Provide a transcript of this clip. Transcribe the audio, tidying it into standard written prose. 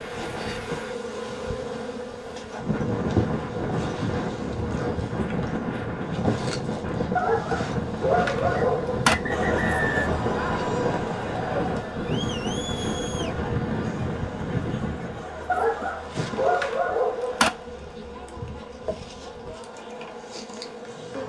(no speech)